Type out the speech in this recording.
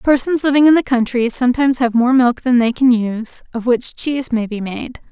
Persons living in the country sometimes have more milk than they can use, of which cheese may be made.